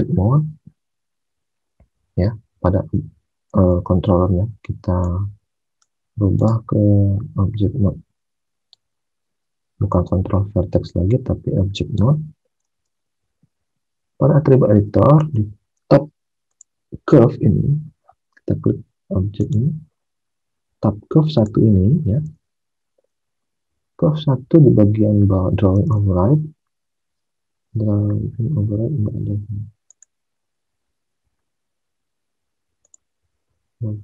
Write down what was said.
mode ya pada controllernya, kita rubah ke object mode, bukan control vertex lagi tapi object mode. Pada atribut editor di top curve ini kita klik object ini, tab curve 1 ini ya, curve 1 di bagian bawah drawing override enggak ada.